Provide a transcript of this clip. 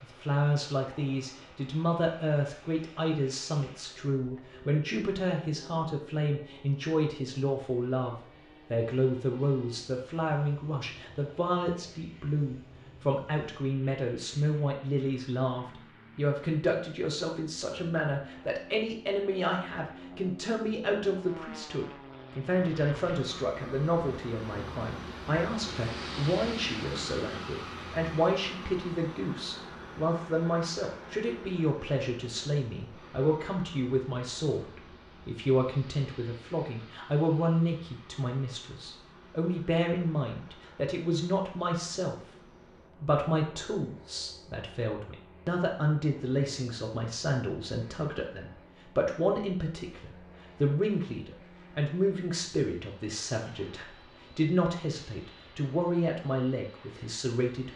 With flowers like these did Mother Earth great Ida's summit strew, when Jupiter, his heart of flame, enjoyed his lawful love. There glowed the rose, the flowering rush, the violet's deep blue. From out green meadows snow-white lilies laughed. You have conducted yourself in such a manner that any enemy I have can turn me out of the priesthood. Confounded and thunderstruck at the novelty of my crime, I asked her why she was so angry, and why she pitied the goose rather than myself. Should it be your pleasure to slay me, I will come to you with my sword. If you are content with a flogging, I will run naked to my mistress. Only bear in mind that it was not myself, but my tools that failed me. Another undid the lacings of my sandals and tugged at them, but one in particular, the ringleader and moving spirit of this savage attack, did not hesitate to worry at my leg with his serrated